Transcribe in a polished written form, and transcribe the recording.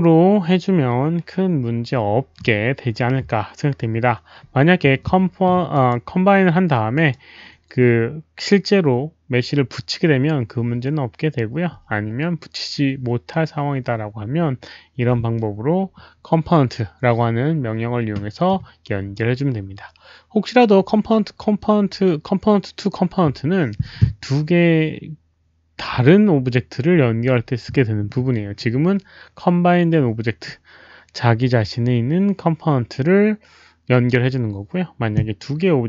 로 해주면 큰 문제 없게 되지 않을까 생각됩니다. 만약에 컴바인을 한 다음에 실제로 메쉬를 붙이게 되면 그 문제는 없게 되고요. 아니면 붙이지 못할 상황이다라고 하면 이런 방법으로 컴포넌트라고 하는 명령을 이용해서 연결해 주면 됩니다. 혹시라도 컴포넌트 투 컴포넌트는 두 개의 다른 오브젝트를 연결할 때 쓰게 되는 부분이에요. 지금은 컴바인된 오브젝트, 자기 자신에 있는 컴포넌트를 연결해 주는 거고요. 만약에 두 개의